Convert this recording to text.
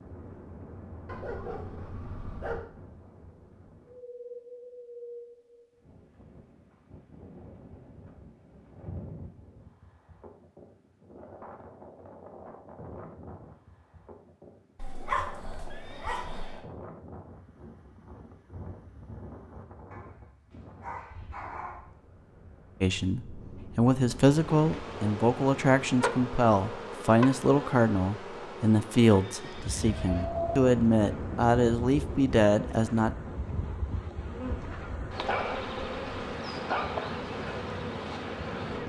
And with his physical and vocal attractions compel the finest little cardinal in the fields to seek him. To admit, odd as leaf be dead as not